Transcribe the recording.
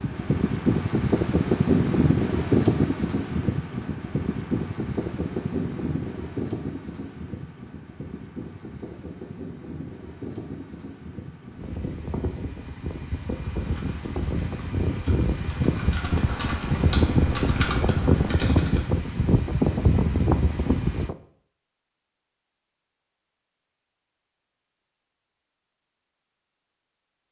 (no speech)